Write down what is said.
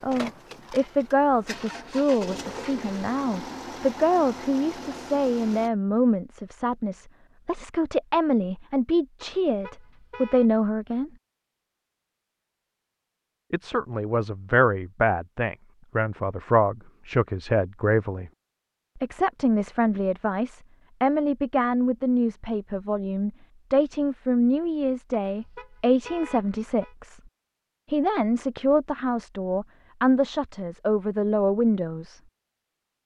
Oh, if the girls at the school were to see her now, the girls who used to say in their moments of sadness, "Let us go to Emily and be cheered," would they know her again? It certainly was a very bad thing. Grandfather Frog shook his head gravely. Accepting this friendly advice, Emily began with the newspaper volume dating from New Year's Day, 1876. He then secured the house door and the shutters over the lower windows.